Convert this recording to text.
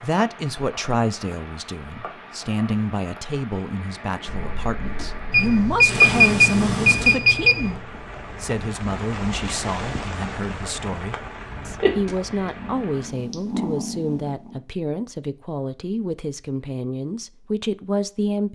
That is what Trysdale was doing, standing by a table in his bachelor apartments. "You must carry some of this to the king," said his mother when she saw it and had heard his story. He was not always able to assume that appearance of equality with his companions, which it was the ambition